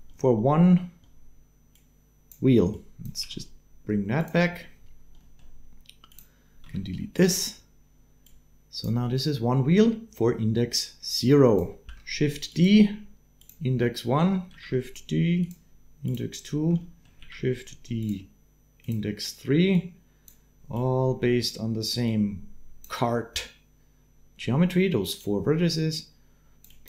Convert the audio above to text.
for one wheel. Let's just bring that back. I can delete this. So now this is one wheel for index 0. Shift D, index 1, Shift D, index 2, Shift D, index 3, all based on the same cart geometry, those 4 vertices,